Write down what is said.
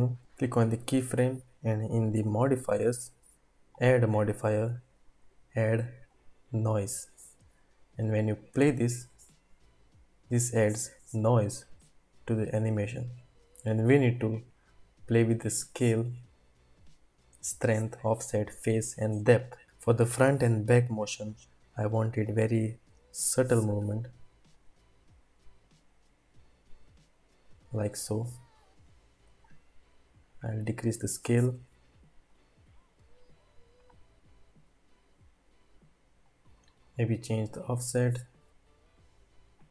Click on the keyframe and in the modifiers, add modifier, add noise. And when you play this adds noise to the animation. And we need to play with the scale, strength, offset, phase and depth. For the front and back motion, I wanted very subtle movement, like so. I'll decrease the scale. Maybe change the offset.